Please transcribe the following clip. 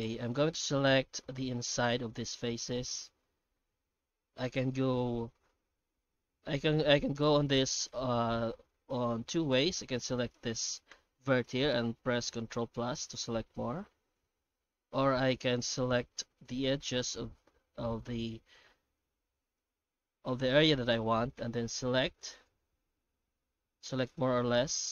Okay, I'm going to select the inside of these faces. I can go on this on two ways. I can select this vert here and press Ctrl+ to select more, or I can select the edges of the area that I want and then select more or less.